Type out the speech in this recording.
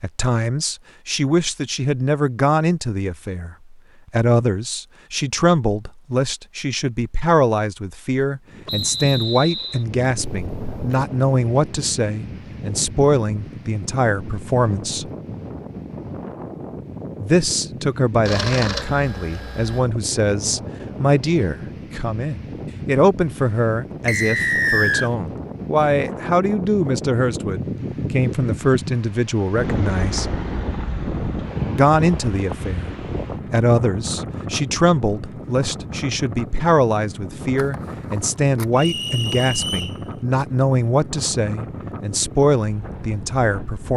At times, she wished that she had never gone into the affair. At others, she trembled lest she should be paralyzed with fear and stand white and gasping, not knowing what to say and spoiling the entire performance. This took her by the hand kindly, as one who says, "My dear, come in." It opened for her as if for its own. "Why, how do you do, Mr. Hurstwood?" came from the first individual recognized. Gone into the affair. At others, she trembled lest she should be paralyzed with fear and stand white and gasping, not knowing what to say and spoiling the entire performance.